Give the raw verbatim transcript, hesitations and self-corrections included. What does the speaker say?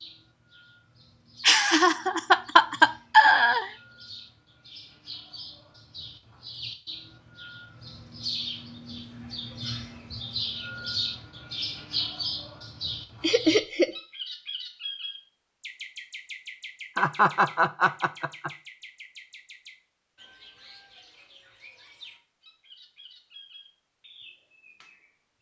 (no speech)